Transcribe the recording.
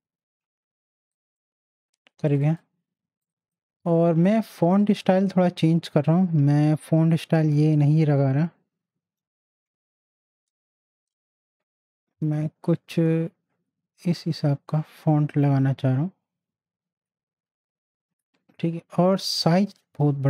कर गया। और मैं फ़ॉन्ट स्टाइल थोड़ा चेंज कर रहा हूँ, मैं फ़ॉन्ट स्टाइल ये नहीं लगा रहा, मैं कुछ इस हिसाब का फ़ॉन्ट लगाना चाह रहा हूँ, ठीक है। और साइज बहुत बड़ा